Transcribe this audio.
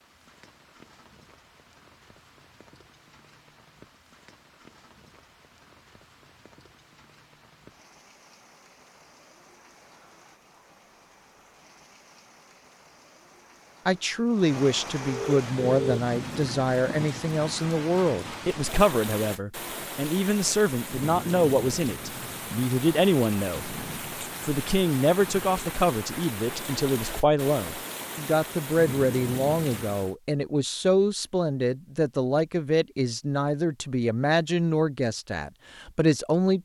I truly wish to be good more than I desire anything else in the world. It was covered, however, and even the servant did not know what was in it. Neither did anyone know, for the king never took off the cover to eat of it until he was quite alone. He got the bread ready long ago, and it was so splendid that the like of it is neither to be imagined nor guessed at, but is only